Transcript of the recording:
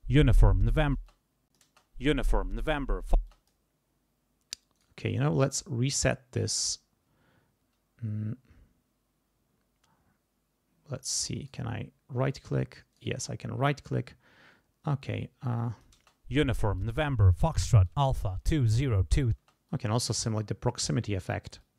Uniform November. Uniform November. Okay, let's reset this. Let's see, can I right click? Yes, I can right click. Okay. Uniform November Foxtrot Alpha 202. I can also simulate the proximity effect.